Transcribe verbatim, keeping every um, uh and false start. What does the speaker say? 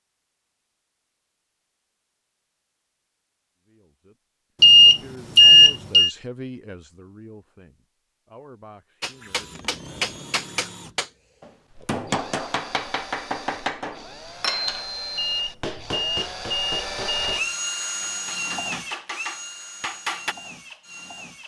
Reveals it appears almost as heavy as the real thing. Auerbach's humor